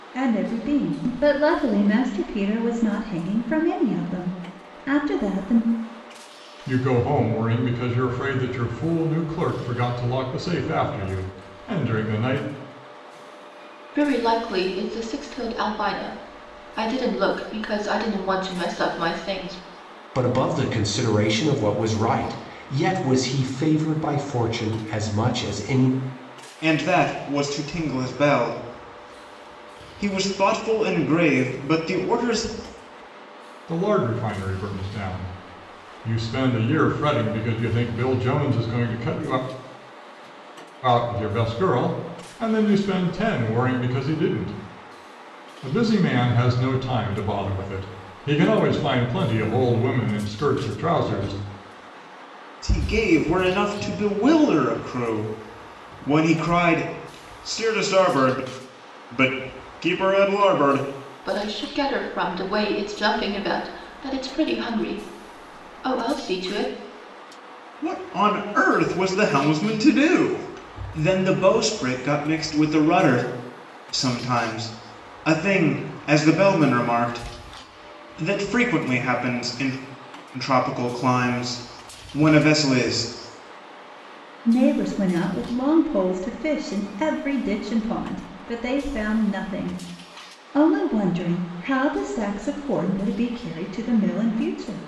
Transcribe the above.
and everything. But luckily Master Peter was not hanging from any of them. After that, You go home worrying because you're afraid that your fool new clerk forgot to lock the safe after you, and during the night. Very likely it's a six-tailed albino. I didn't look because I didn't want to mess up my things. But above the consideration of what was right, yet was he favored by fortune as much as any. And that was to tingle his bell. He was thoughtful and grave, but the orders... The lard refinery burns down. You spend a year fretting because you think Bill Jones is going to cut you up out with your best girl, and then you spend 10 worrying because he didn't. A busy man has no time to bother with it. He can always find plenty of old women in skirts or trousers. He gave were enough to bewilder a crew. When he cried, "Steer to starboard, but keep her at larboard." But I should gather from the way it's jumping about that it's pretty hungry. Oh, I'll see to it. What on earth was the helmsman to do? Then the bowsprit got mixed with the rudder. Sometimes. A thing, as the bellman remarked, that frequently happens in tropical climes when a vessel is. Neighbors went out with long poles to fish in every ditch and pond, but they found nothing. Only wondering how the sacks of corn would be carried to the mill in future.